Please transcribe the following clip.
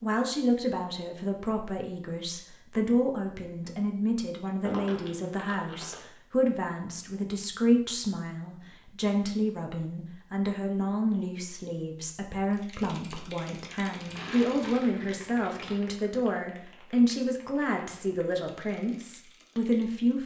While she looked about her for the proper egress, the door opened and admitted one of the ladies of the house, who advanced with a discreet smile, gently rubbing, under her long loose sleeves, a pair of plump white hands. The old woman herself came to the door, and she was glad to see the little prince. Within a few